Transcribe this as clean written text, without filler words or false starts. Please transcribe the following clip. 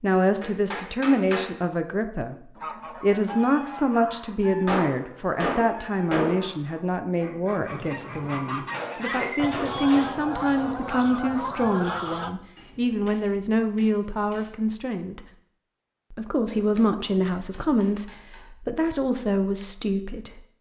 Now, as to this determination of Agrippa, it is not so much to be admired, for at that time our nation had not made war against the Roman. The fact is that things sometimes become too strong for one, even when there is no real power of constraint. Of course he was much in the House of Commons, but that also was stupid.